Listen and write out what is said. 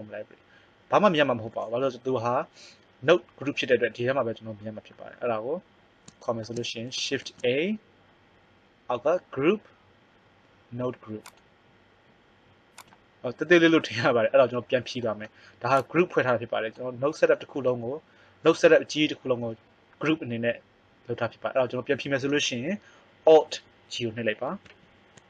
library ဘာမှမြင်မှာမဟုတ်ပါဘူးဘာလို့လဲဆိုသူဟာ node group ဖြစ်တဲ့အတွက်ဒီထဲမှာပဲကျွန်တော်မြင်မှာဖြစ်ပါတယ်အဲ့ဒါကို comment solution shift a အောက်က group node group တသေးလေးလို့ထင်ရပါတယ်အဲ့တော့ကျွန်တော်ပြန်ဖြည့်သွားမယ်ဒါဟာ group ဖွဲ့ထားတာဖြစ်ပါတယ်ကျွန်တော် node setup တစ်ခုလုံးကို node setup အကြီးတစ်ခုလုံးကို group အနေနဲ့လုပ်ထားဖြစ်ပါတယ်အဲ့တော့ကျွန်တော်ပြန်ဖြည့်မယ်ဆိုလို့ရှိရင် alt ကြီးကိုနှိပ်လိုက်ပါ